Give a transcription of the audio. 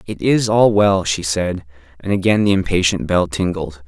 "It is all well," she said, and again the impatient bell tingled.